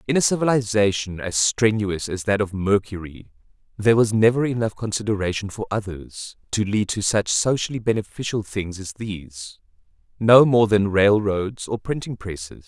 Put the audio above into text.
In a civilization as strenuous as that of Mercury, there was never enough consideration for others to lead to such socially beneficial things as these. No more than railroads or printing presses.